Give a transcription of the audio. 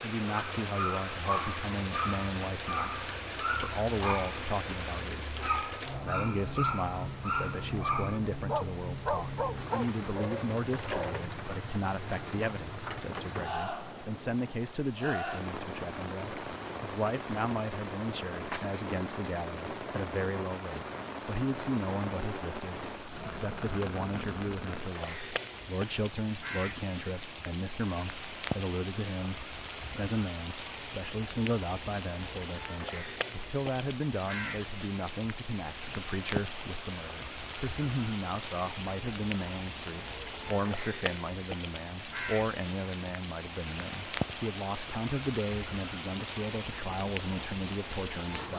Maybe not see how you are to help becoming man and wife now, for all the world talking about you." Madame Goesler smiled, and said that she was quite indifferent to the world's talk. "I neither believe nor disbelieve it, but it cannot affect the evidence," said Sir Gregory. "Then send the case to the jury," said Mr. Chaffanbrass. His life now might have been insured, as against the gallows, at a very low rate, but he would see no one but his sisters, except that he had one interview with Mr. Love. Lord Chiltern, Lord Cantrip, and Mr. Monk had alluded to him as a man specially singled out by them for their friendship. But till that had been done, there could be nothing to connect the preacher with the murder. The person whom he now saw might have been the man in the street, or Mr. Finn might have been the man, or any other man might have been the man. He had lost count of the days, and had begun to feel that the trial was an eternity of torture in itself.